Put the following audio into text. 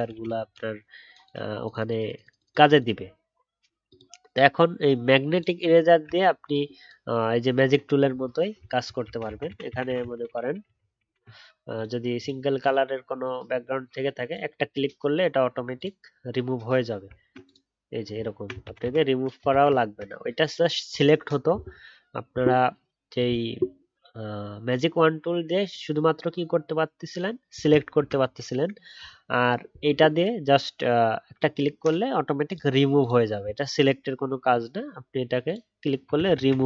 গুলা আপনার ওখানে কাজে দিবে। তো এখন এই ম্যাগনেটিক ইরেজার দিয়ে আপনি এই যে ম্যাজিক টুলের মতোই কাজ করতে পারবেন। এখানে মনে করেন যদি সিঙ্গেল কালারের কোনো ব্যাকগ্রাউন্ড থেকে থাকে, একটা ক্লিক করলে এটা অটোমেটিক রিমুভ হয়ে যাবে। এই যে এরকম আপনাকে রিমুভ করাও লাগবে না, ওইটা জাস্ট সিলেক্ট হতো। আপনারা যেই ম্যাজিক ওয়ান টুল দিয়ে শুধুমাত্র কি করতে পারতেছিলেন, সিলেক্ট করতে পারতেছিলেন, আর এটা দিয়ে জাস্ট একটা ক্লিক করলে অটোমেটিক রিমুভ হয়ে যাবে। এটা সিলেক্টের কোনো কাজ না, আপনি এটাকে ক্লিক করলে রিমুভ